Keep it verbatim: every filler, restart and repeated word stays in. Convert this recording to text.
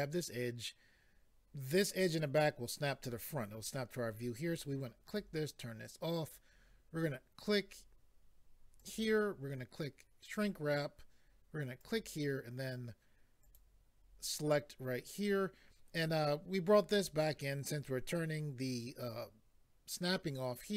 have this edge. This edge in the back will snap to the front. It'll snap to our view here. So we want to click this, turn this off. We're going to click here. We're going to click shrink wrap. We're going to click here and then select right here. And uh, we brought this back in since we're turning the uh, snapping off here.